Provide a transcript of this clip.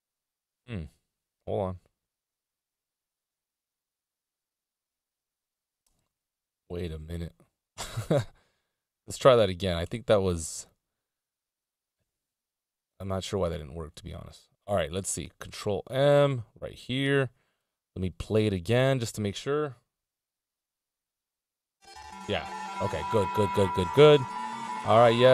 Hold on. Wait a minute. Let's try that again. I think that was... I'm not sure why that didn't work, to be honest. All right, let's see. Control M right here. Let me play it again just to make sure. Yeah. Okay, good. All right, yeah.